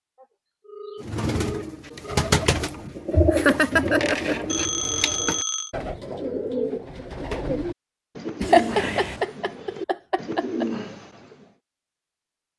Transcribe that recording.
(no speech)